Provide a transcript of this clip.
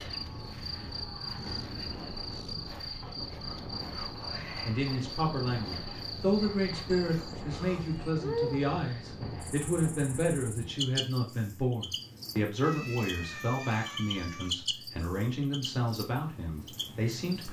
And in his proper language, though the Great Spirit has made you pleasant to the eyes, it would have been better that you had not been born. The observant warriors fell back from the entrance, and arranging themselves about him, they seemed